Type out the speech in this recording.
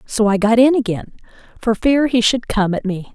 So I got in again, for fear he should come at me.